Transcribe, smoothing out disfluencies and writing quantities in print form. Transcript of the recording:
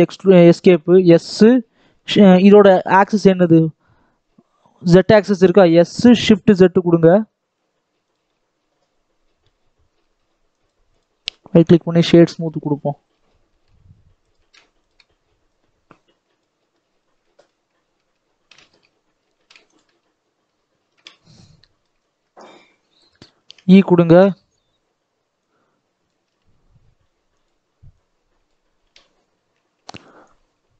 escape S இதோட axis என்னது jet axis இருக்கா எஸ் ஷிஃப்ட் ஜெட் கொடுங்க ரைட் கிளிக் பண்ணி ஷேட் ஸ்மூத் கொடுப்போம் ஈ கொடுங்க